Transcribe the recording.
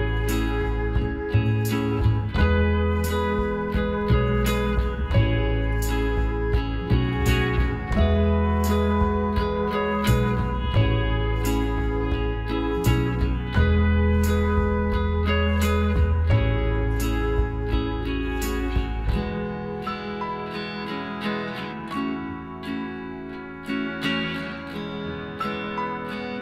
(no speech)